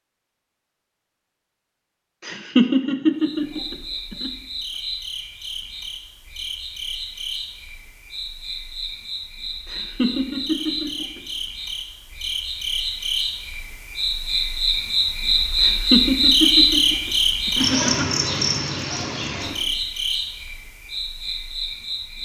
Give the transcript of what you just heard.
(no speech)